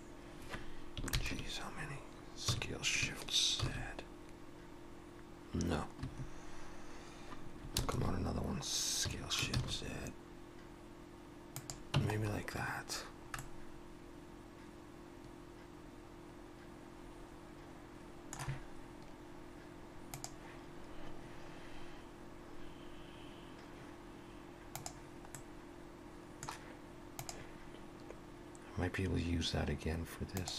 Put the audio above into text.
Jeez, how many? Scale shift sad. No. Come on, another one. Scale shift Z. Maybe like that. I might be able to use that again for this.